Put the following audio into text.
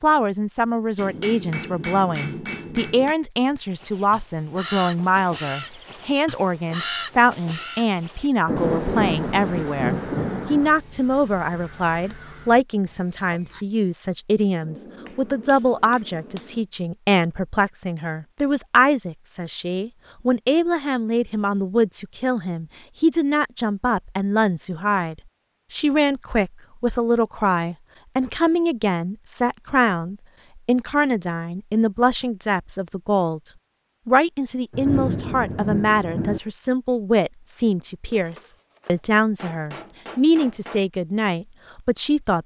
flowers and summer resort agents were blowing. The errand answers to Lawson were growing milder. Hand organs, fountains, and pinochle were playing everywhere. He knocked him over, I replied, liking sometimes to use such idioms, with the double object of teaching and perplexing her. There was Isaac, says she. When Abraham laid him on the wood to kill him, he did not jump up and run to hide. She ran quick, with a little cry, and coming again, sat crowned, incarnadine, in the blushing depths of the gold. Right into the inmost heart of a matter does her simple wit seem to pierce. It down to her, meaning to say good night, but she thought